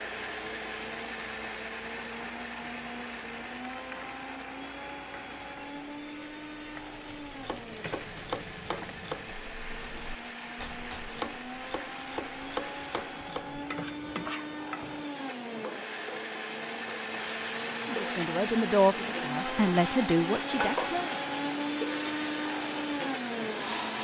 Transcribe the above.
I'm just going to open the door for the staff and let her do what she does best.